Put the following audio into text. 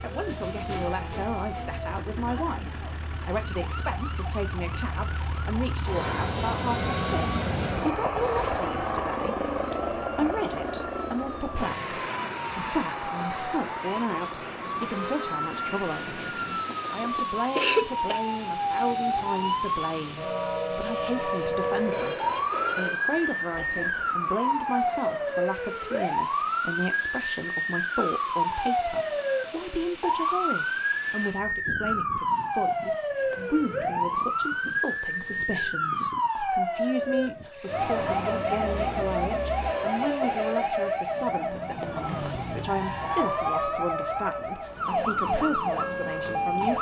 Once on getting the letter, I set out with my wife. I went to the expense of taking a cab and reached your house about 6:30. You got your letter yesterday. I read it and was perplexed. In fact, I am quite worn out. You can judge how much trouble I've taken. I am to blame, 1,000 times to blame. But I hastened to defend myself. I was afraid of writing and blamed myself for lack of clearness in the expression of my thoughts on paper. Why be in such a hurry? And without explaining things fully, wound me with such insulting suspicions. Confuse me with talk of Yevgeny Nikolaevich, and when with your letter of the 7th of this month, which I am still at a loss to understand, I seek a personal explanation from you.